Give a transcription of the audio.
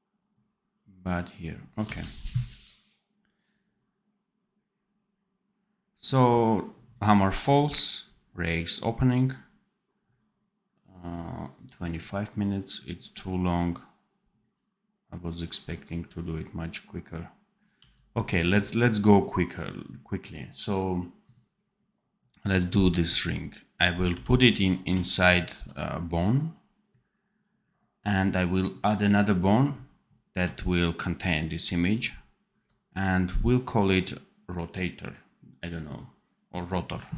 but here. Okay. So hammer falls, raise opening, 25 minutes, it's too long. I was expecting to do it much quicker. Okay, let's go quickly. So let's do this ring. I will put it inside bone, and I will add another bone that will contain this image, and we'll call it rotator, I don't know, or rotor.